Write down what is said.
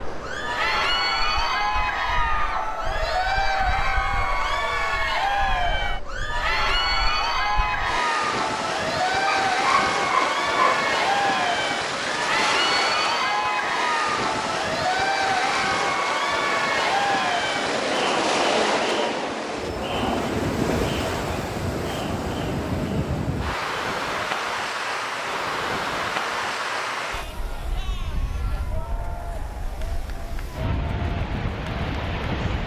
(no speech)